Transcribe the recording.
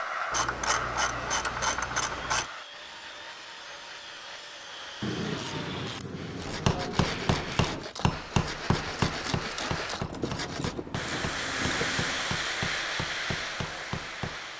(no speech)